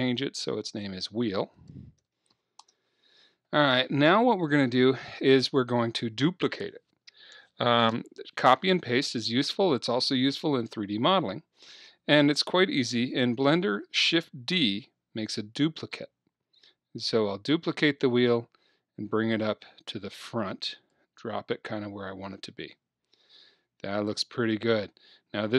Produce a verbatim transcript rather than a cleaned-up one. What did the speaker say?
change it so its name is wheel. All right, now what we're going to do is we're going to duplicate it. Um, copy and paste is useful. It's also useful in three D modeling. And it's quite easy. In Blender, Shift D makes a duplicate. So I'll duplicate the wheel and bring it up to the front. Drop it kind of where I want it to be. That looks pretty good. Now this